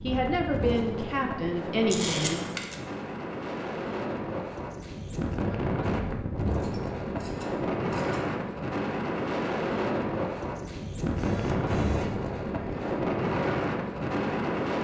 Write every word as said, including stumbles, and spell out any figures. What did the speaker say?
He had never been captain of anything.